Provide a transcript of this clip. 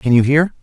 Can you hear?